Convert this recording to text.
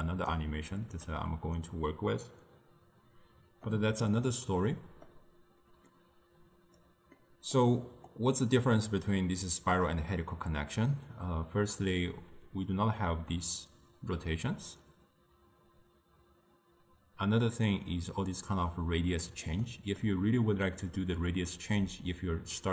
another animation that I'm going to work with, but that's another story. So what's the difference between this spiral and helical connection? Firstly, we do not have these rotations. Another thing is all this kind of radius change. If you really would like to do the radius change, if you're starting